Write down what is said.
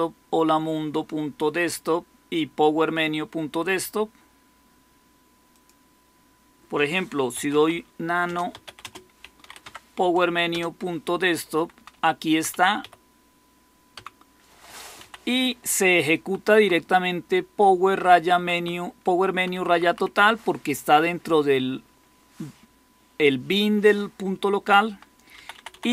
holamundo.desktop y powermenu.desktop. Por ejemplo, si doy nano powermenu.desktop, aquí está y se ejecuta directamente powermenu raya total, porque está dentro del bin del punto local.